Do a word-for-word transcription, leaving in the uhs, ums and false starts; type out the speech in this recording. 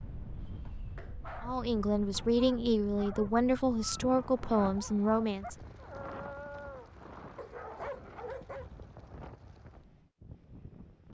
All England was reading eagerly the wonderful historical poems and romances.